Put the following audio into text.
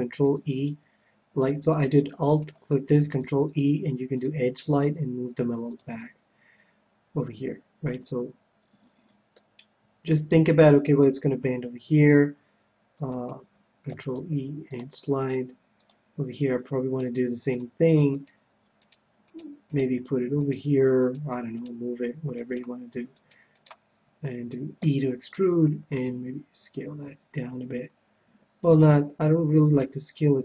Control E, like so I did Alt click this, Control E, and you can do edge slide and move the melons back over here, right? So just think about, okay, well, it's going to bend over here, Control E and slide over here. I probably want to do the same thing, maybe put it over here, I don't know, move it, whatever you want to do, and do E to extrude and maybe scale that down a bit. Well, I don't really like to scale it